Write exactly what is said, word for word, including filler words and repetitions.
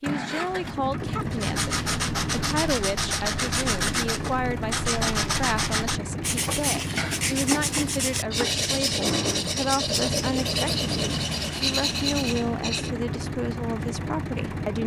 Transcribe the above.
He was generally called Captain Anthony, a title which, I presume, he acquired by sailing a craft on the Chesapeake Bay. He was not considered a rich slaveholder. Cut off thus unexpectedly, he left no will as to the disposal of his property. I do